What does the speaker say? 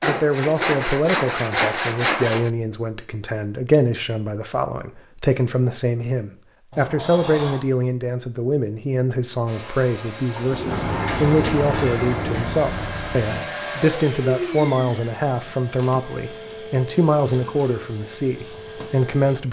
But there was also a political context in which the Ionians went to contend, again as shown by the following, taken from the same hymn. After celebrating the Delian dance of the women, he ends his song of praise with these verses, in which he also alludes to himself. Distant about 4.5 miles from Thermopylae, and 2.25 miles from the sea, and commenced